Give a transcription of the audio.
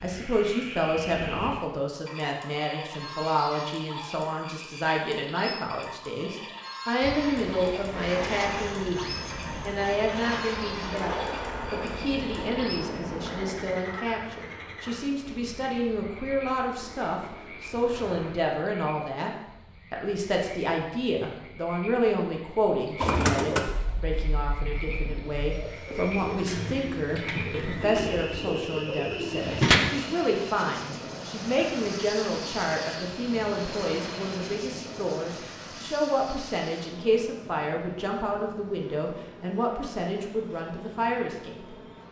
I suppose you fellows have an awful dose of mathematics and philology and so on, just as I did in my college days. I am in the middle of my attacking meeting, and I have not been beaten back. But the key to the enemy's position is still in capture. She seems to be studying a queer lot of stuff, social endeavor and all that. At least that's the idea, though I'm really only quoting, she added, breaking off in a different way, from what Miss Thinker, the professor of social endeavor, says. She's really fine. She's making a general chart of the female employees of one of the biggest stores to show what percentage, in case of fire, would jump out of the window and what percentage would run to the fire escape.